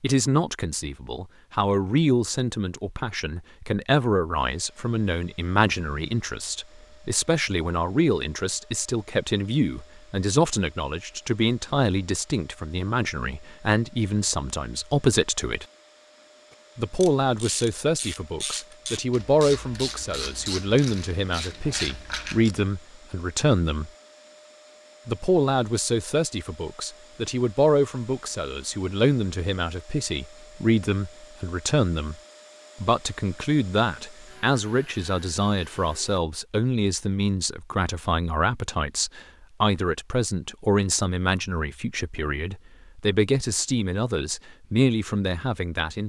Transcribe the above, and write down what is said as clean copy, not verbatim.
It is not conceivable how a real sentiment or passion can ever arise from a known imaginary interest, especially when our real interest is still kept in view and is often acknowledged to be entirely distinct from the imaginary and even sometimes opposite to it. The poor lad was so thirsty for books that he would borrow from booksellers who would loan them to him out of pity, read them, and return them. The poor lad was so thirsty for books that he would borrow from booksellers who would loan them to him out of pity, read them, and return them. But to conclude that, as riches are desired for ourselves only as the means of gratifying our appetites, either at present or in some imaginary future period, they beget esteem in others merely from their having that